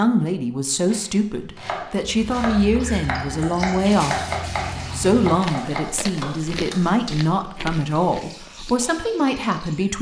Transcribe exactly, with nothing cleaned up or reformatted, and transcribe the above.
The young lady was so stupid that she thought a year's end was a long way off, so long that it seemed as if it might not come at all, or something might happen between